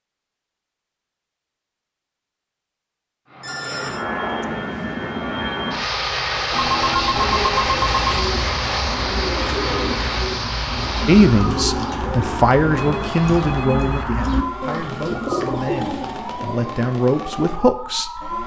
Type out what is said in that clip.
Evenings, the fires were kindled in Rome again. Hired boats and men, and let down ropes with hooks